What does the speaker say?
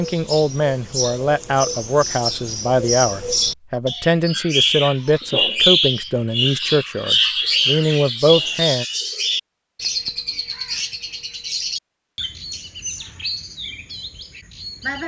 Thinking old men who are let out of workhouses by the hour have a tendency to sit on bits of coping stone in these churchyards, leaning with both hands.